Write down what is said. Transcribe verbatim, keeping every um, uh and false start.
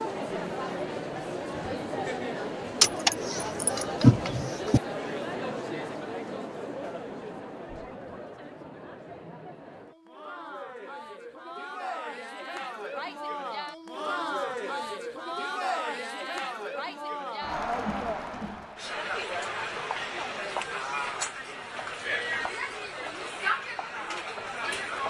(no speech)